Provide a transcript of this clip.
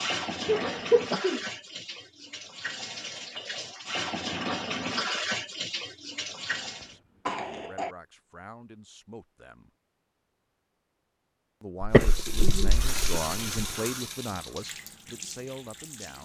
Redrax frowned and smote them. The while the sleuth sang his drawings and played with the Nautilus that sailed up and down.